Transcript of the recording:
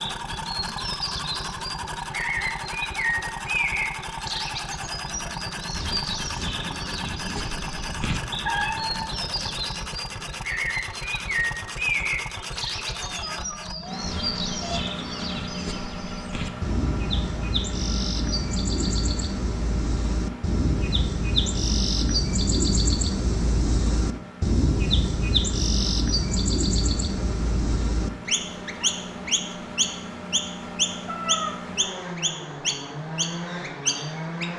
(no speech)